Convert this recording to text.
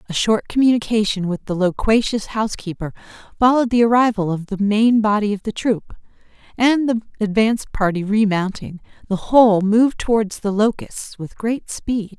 A short communication with the loquacious housekeeper followed the arrival of the main body of the troop, and the advanced party remounting, the whole moved towards the locusts with great speed.